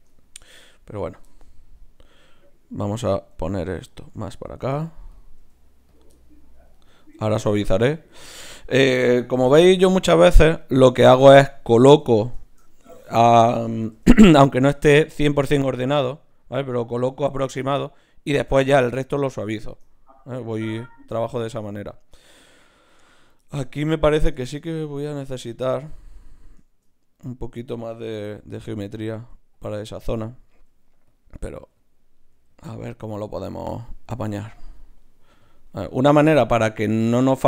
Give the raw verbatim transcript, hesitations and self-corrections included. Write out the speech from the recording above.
Pero bueno, vamos a poner esto más para acá. Ahora suavizaré. Eh, como veis, yo muchas veces lo que hago es coloco, a, aunque no esté cien por cien ordenado, ¿vale? Pero coloco aproximado y después ya el resto lo suavizo. ¿eh? Voy, trabajo de esa manera. Aquí me parece que sí que voy a necesitar un poquito más de, de geometría para esa zona. Pero a ver cómo lo podemos apañar. Una manera para que no nos